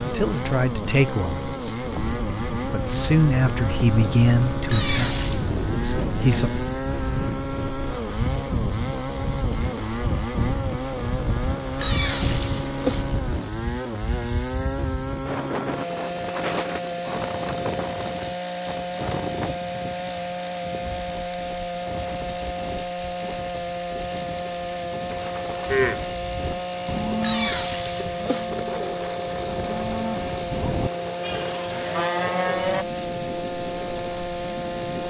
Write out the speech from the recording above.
Attila tried to take Lawrence, but soon after he began to attack Lyons, he saw